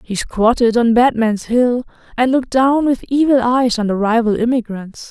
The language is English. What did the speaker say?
He squatted on Batman's Hill and looked down with evil eyes on the rival immigrants.